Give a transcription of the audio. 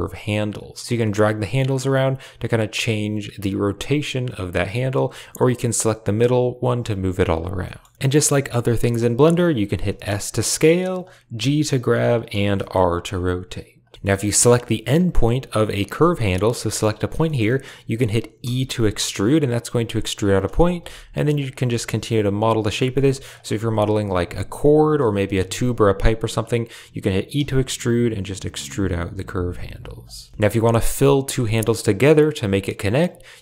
handles. So you can drag the handles around to kind of change the rotation of that handle, or you can select the middle one to move it all around. And just like other things in Blender, you can hit S to scale, G to grab, and R to rotate. Now if you select the end point of a curve handle, so select a point here, you can hit E to extrude, and that's going to extrude out a point, and then you can just continue to model the shape of this. So if you're modeling like a cord or maybe a tube or a pipe or something, you can hit E to extrude and just extrude out the curve handles. Now if you want to fill two handles together to make it connect,